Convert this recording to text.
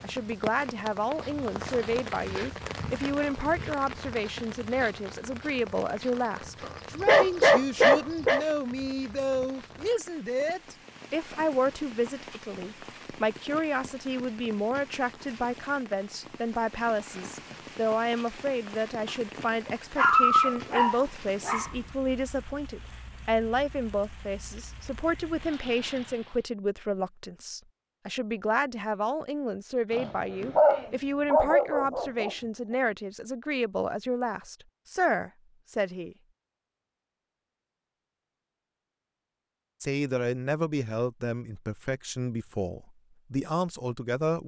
I should be glad to have all England surveyed by you, if you would impart your observations and narratives as agreeable as your last. Strange you shouldn't know me, though, isn't it? If I were to visit Italy, my curiosity would be more attracted by convents than by palaces, though I am afraid that I should find expectation in both places equally disappointed, and life in both places supported with impatience and quitted with reluctance. I should be glad to have all England surveyed by you, if you would impart your observations and narratives as agreeable as your last. Sir, said he, say that I never beheld them in perfection before. The arms altogether